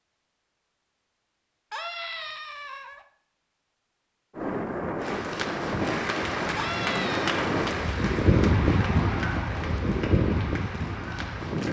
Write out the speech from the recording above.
(no speech)